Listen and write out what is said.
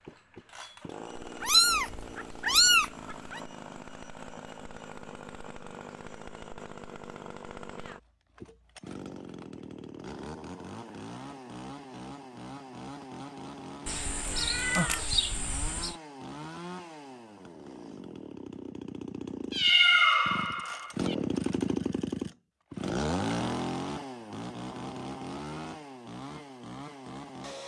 (no speech)